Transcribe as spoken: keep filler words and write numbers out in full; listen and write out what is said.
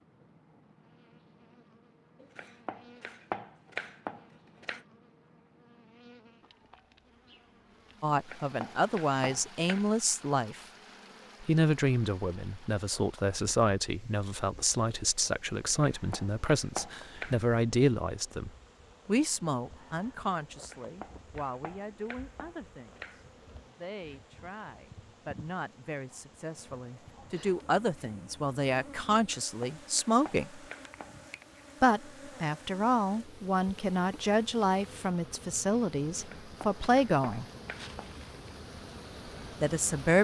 Part of an otherwise aimless life. He never dreamed of women, never sought their society, never felt the slightest sexual excitement in their presence, never idealized them. We smoke unconsciously while we are doing other things. They try, but not very successfully, to do other things while they are consciously smoking. But, after all, one cannot judge life from its facilities for playgoing. That a suburban